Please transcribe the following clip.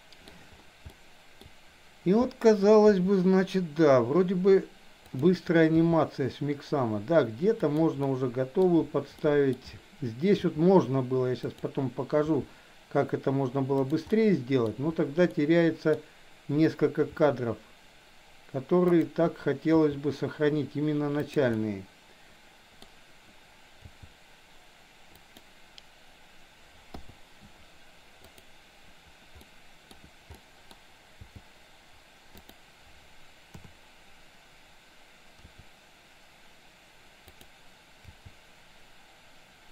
И вот, казалось бы, значит, да, вроде бы быстрая анимация с миксама. Да, где-то можно уже готовую подставить. Здесь вот можно было, я сейчас потом покажу, как это можно было быстрее сделать. Но тогда теряется несколько кадров, которые так хотелось бы сохранить, именно начальные.